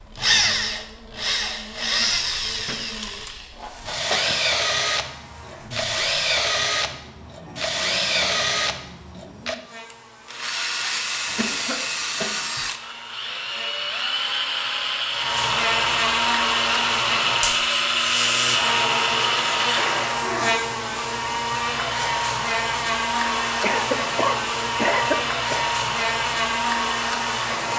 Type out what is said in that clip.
(no speech)